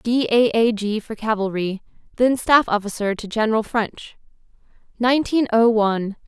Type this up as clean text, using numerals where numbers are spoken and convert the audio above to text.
DAAG for Cavalry, then Staff Officer to General French. 1901